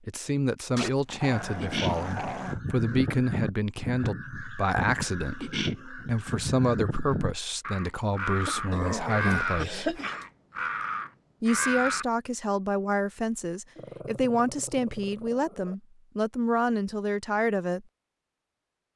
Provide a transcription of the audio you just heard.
It seemed that some ill chance had befallen, for the beacon had been kindled by accident, and for some other purpose than to call Bruce from his hiding place. You see, our stock is held by wire fences. If they want to stampede, we let them. Let them run until they're tired of it.